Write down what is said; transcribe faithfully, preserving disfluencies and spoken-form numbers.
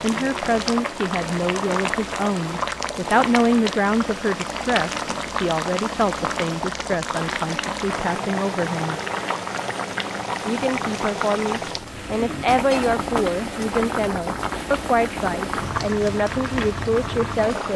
In her presence he had no will of his own. Without knowing the grounds of her distress, he already felt the same distress unconsciously passing over him. You can keep her for me, and if ever you are poor, you can sell her. You are quite right, and you have nothing to reproach yourself with.